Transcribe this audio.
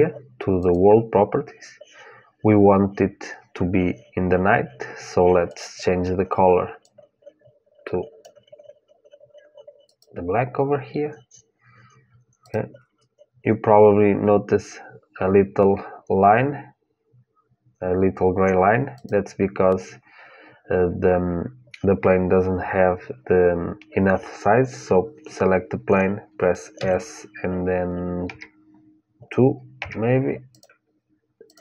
to the world properties. We want it to be in the night, so let's change the color to the black over here. Okay, you probably notice a little line, a little gray line. That's because the plane doesn't have the enough size. So select the plane, press S and then 2 maybe,